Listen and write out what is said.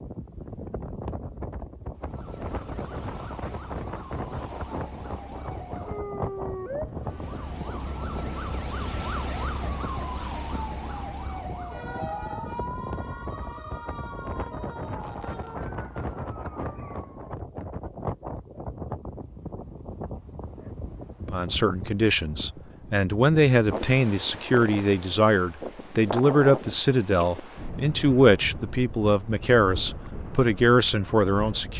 upon certain conditions, and when they had obtained the security they desired, they delivered up the citadel, into which the people of Machaerus put a garrison for their own security.